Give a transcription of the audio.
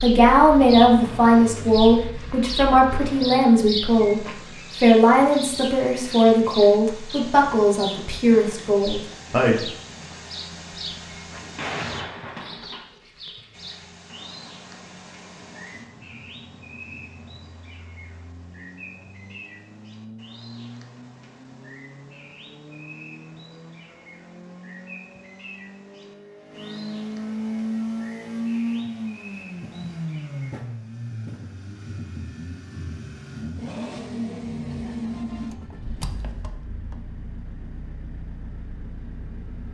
A gown made out of the finest wool, which from our pretty lambs we pull, fair lined slippers for the cold, with buckles of the purest gold. Aye.